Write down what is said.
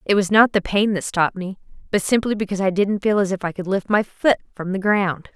It was not the pain that stopped me, but simply because I didn't feel as if I could lift my foot from the ground.